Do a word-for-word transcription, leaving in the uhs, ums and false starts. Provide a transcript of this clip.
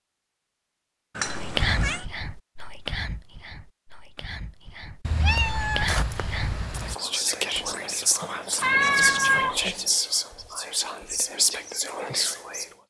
Respect the